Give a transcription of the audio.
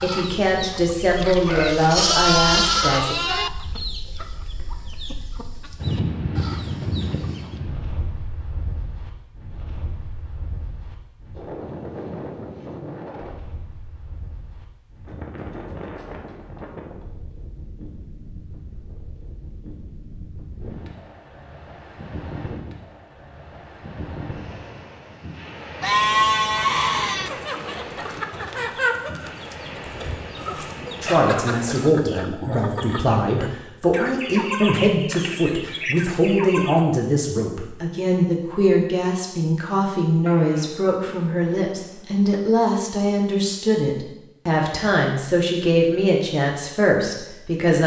If you can't dissemble your love, I ask that... "Try it, Master Walter," Ralph replied, "for I ache from head to foot with holding on to this rope." Again the queer gasping, coughing noise broke from her lips, and at last I understood it. Have time, so she gave me a chance first, because